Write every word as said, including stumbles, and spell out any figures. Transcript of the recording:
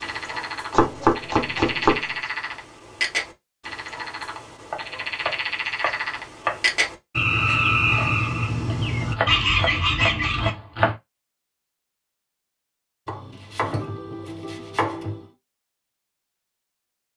(no speech)